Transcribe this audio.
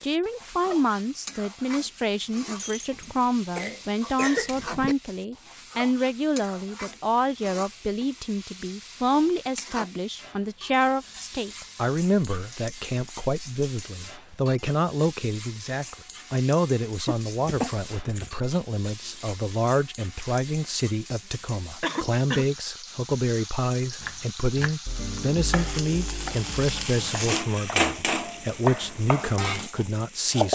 During 5 months, the administration of Richard Cromwell went on so tranquilly and regularly that all Europe believed him to be firmly established on the chair of state. I remember that camp quite vividly, though I cannot locate it exactly. I know that it was on the waterfront within the present limits of the large and thriving city of Tacoma. Clam bakes, huckleberry pies, and pudding, venison for meat, and fresh vegetables from our garden, at which newcomers could not cease